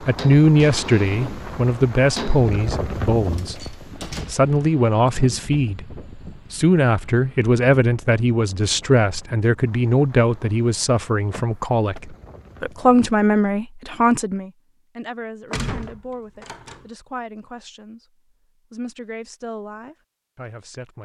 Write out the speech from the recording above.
At noon yesterday, one of the best ponies, Bones, suddenly went off his feed. Soon after, it was evident that he was distressed, and there could be no doubt that he was suffering from colic. It clung to my memory, it haunted me, and ever as it returned it bore with it the disquieting questions. Was Mr. Graves still alive? I have set my